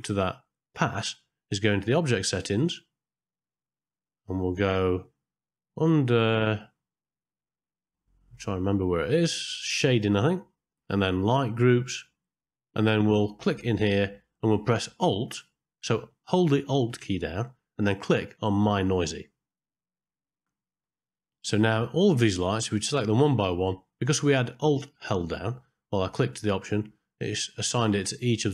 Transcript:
to that path is go into the object settings, and we'll go under, I'm trying to remember where it is, shading I think, and then light groups, and then we'll click in here and we'll press Alt, so hold the Alt key down and then click on My Noisy. So now all of these lights, we select them one by one, because we had Alt held down while I clicked the option, it's assigned it to each of